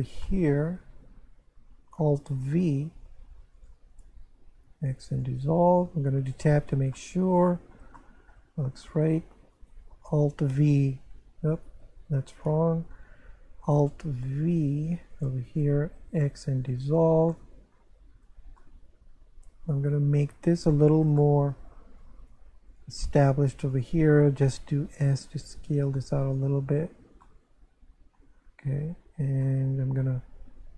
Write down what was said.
here, Alt V, X and dissolve. I'm going to do tab to make sure. Looks right. Alt V. Nope, that's wrong. Alt V over here, X and dissolve. I'm going to make this a little more established over here. Just do S to scale this out a little bit. Okay, and I'm going to